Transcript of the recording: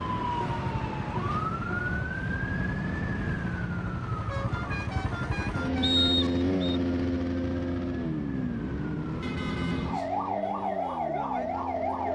(no speech)